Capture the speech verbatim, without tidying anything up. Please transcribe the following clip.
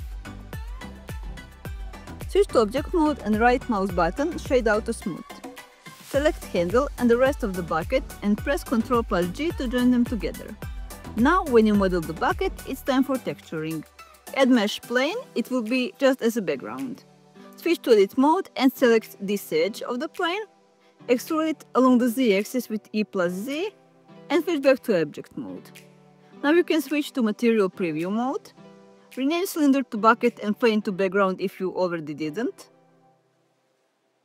Switch to object mode and right mouse button, shade out to smooth. Select handle and the rest of the bucket and press control plus G to join them together. Now, when you model the bucket, it's time for texturing. Add mesh plane, it will be just as a background. Switch to edit mode and select this edge of the plane. Extrude it along the z-axis with E plus Z and switch back to object mode. Now you can switch to material preview mode. Rename cylinder to bucket and plane to background if you already didn't.